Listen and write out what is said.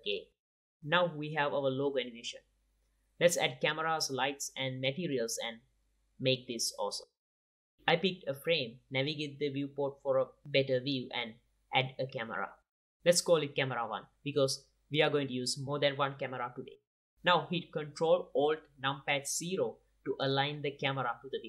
Okay, now we have our logo animation. Let's add cameras, lights and materials and make this awesome. I picked a frame, navigate the viewport for a better view and add a camera. Let's call it camera 1 because we are going to use more than one camera today. Now hit Ctrl Alt Numpad 0 to align the camera to the view.